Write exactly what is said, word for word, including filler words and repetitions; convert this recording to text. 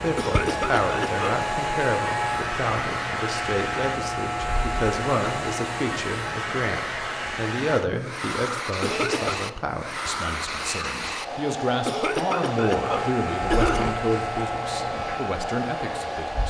Therefore, its powers are not comparable to the founding of the state legislature, because one is a creature of grant, and the other the exponent of sovereign power. This man is concerned. He has grasped far more clearly the Western code of business, the Western ethics of business.